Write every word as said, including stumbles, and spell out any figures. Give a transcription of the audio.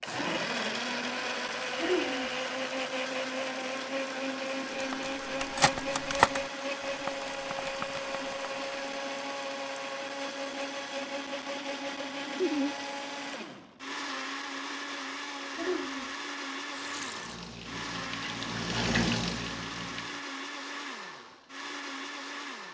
(no speech)